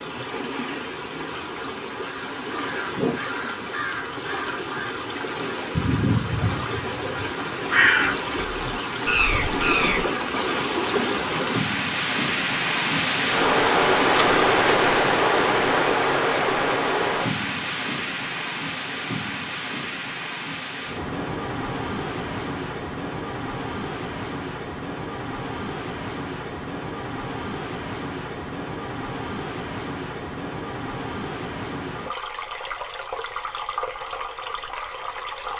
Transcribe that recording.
(no speech)